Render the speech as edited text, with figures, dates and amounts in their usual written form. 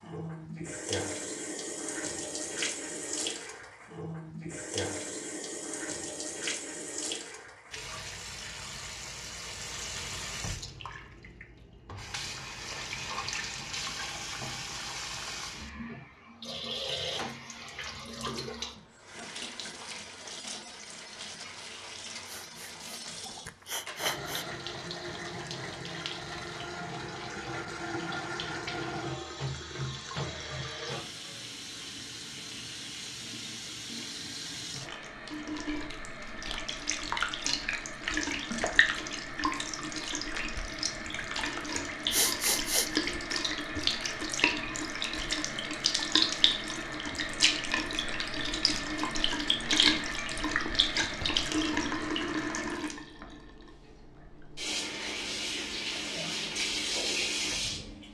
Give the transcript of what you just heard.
(no speech)